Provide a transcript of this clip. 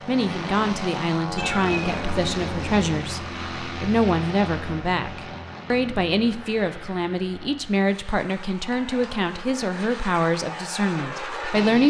Minnie had gone to the island to try and get possession of her treasures, but no one had ever come back. Worried by any fear of calamity, each marriage partner can turn to account his or her powers of discernment by learning